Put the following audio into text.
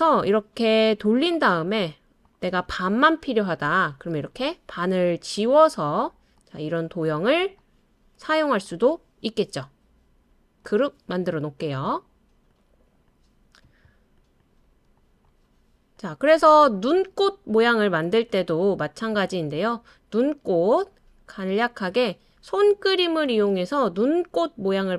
그래서 이렇게 돌린 다음에 내가 반만 필요하다. 그러면 이렇게 반을 지워서 자, 이런 도형을 사용할 수도 있겠죠. 그룹 만들어 놓을게요. 자, 그래서 눈꽃 모양을 만들 때도 마찬가지인데요. 눈꽃 간략하게 손그림을 이용해서 눈꽃 모양을